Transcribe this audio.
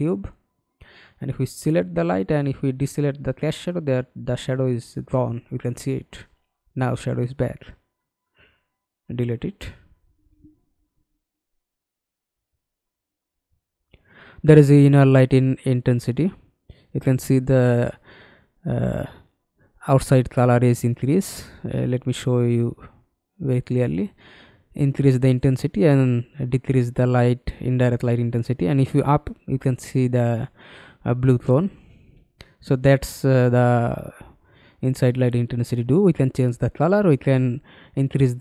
cube, and if we select the light and if we deselect the cast shadow, there the shadow is gone. You can see it now. Shadow is back. Delete it. There is a inner light in intensity. You can see the outside color is increased. Let me show you very clearly. Increase the intensity and decrease the light, indirect light intensity, and if you up, you can see the blue tone. So that's the inside light intensity do. We can change the color, we can increase